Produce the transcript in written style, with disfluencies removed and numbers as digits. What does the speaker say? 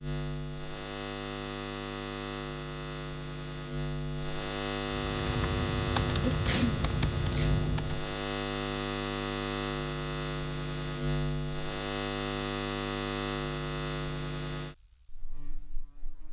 (no speech)